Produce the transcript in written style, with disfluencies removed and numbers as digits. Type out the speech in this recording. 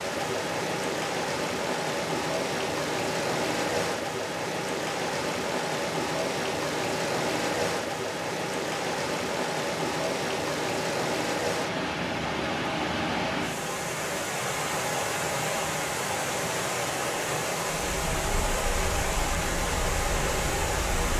(no speech)